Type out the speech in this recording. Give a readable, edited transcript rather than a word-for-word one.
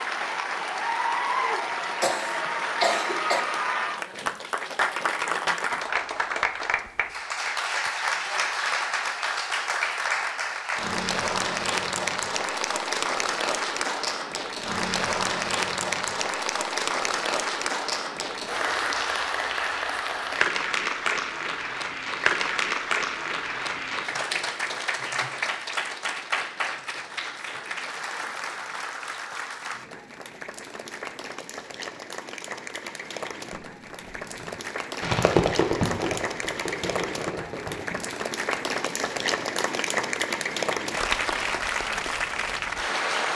(no speech)